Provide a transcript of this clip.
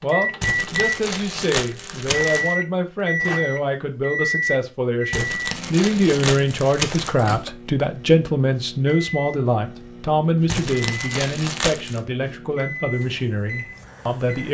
Well, just as you say, though I wanted my friend to know I could build a successful airship. Leaving the owner in charge of his craft, to that gentleman's no small delight, Tom and Mr. Damon began an inspection of the electrical and other machinery. That the